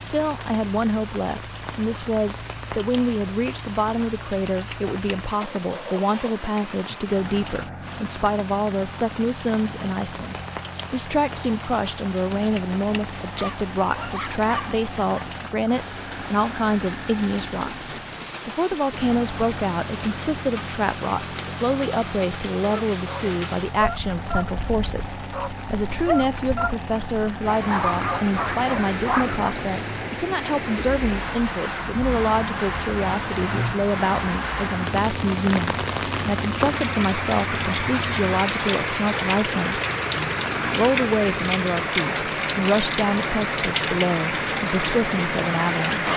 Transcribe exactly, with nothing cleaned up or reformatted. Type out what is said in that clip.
Still, I had one hope left, and this was that when we had reached the bottom of the crater, it would be impossible, for want of a passage, to go deeper, in spite of all the Saknussemms in Iceland. This tract seemed crushed under a rain of enormous ejected rocks of trap, basalt, granite, and all kinds of igneous rocks. Before the volcanoes broke out, it consisted of trap rocks, slowly upraised to the level of the sea by the action of central forces. As a true nephew of the Professor Leidenbach, and in spite of my dismal prospects, I could not help observing with interest the mineralogical curiosities which lay about me as in a vast museum, and I constructed for myself a complete geological account of Iceland, rolled away from under our feet, and rushed down the precipice below with the swiftness of an avalanche.